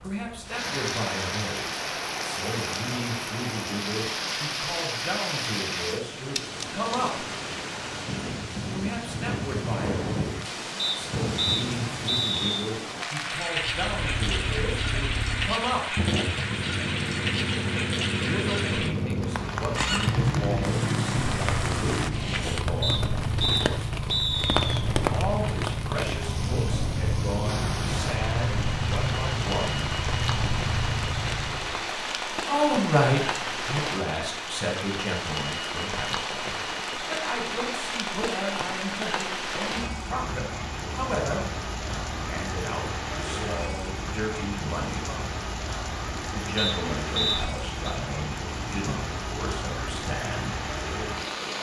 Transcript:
Perhaps that would buy a noise. So, leaning through the gibberish, he called down to the voice to come up. Perhaps that would buy a noise. So, leaning through the gibberish, he called down to the voice to come up. Little paintings, what all his precious books had gone sad, but not one. All right, at last said the gentleman from Hamilton. But I don't see where I am to make any profit. However, handed out a small, dirty money box. The gentleman from the house didn't, of course, understand.